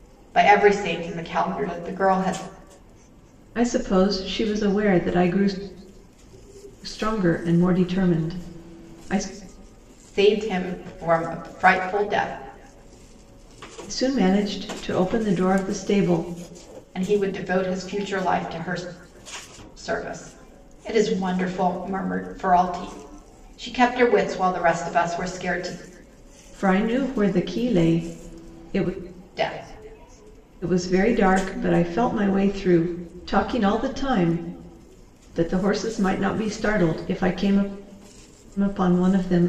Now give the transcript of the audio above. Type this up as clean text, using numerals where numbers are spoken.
by every stage in the calendar that the girl had. I suppose she was aware that I grew stronger and more determined. I saved him from a frightful death. I soon managed to open the door of the stable, and he would devote his future life to her service. It is wonderful, murmured Ferralti. She kept her wits while the rest of us were scared to death. For I knew where the key lay. It was death. It was very dark, but I felt my way through, talking all the time, that the horses might not be startled if I came upon one of them